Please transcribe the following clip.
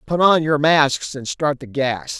Put on your masks and start the gas.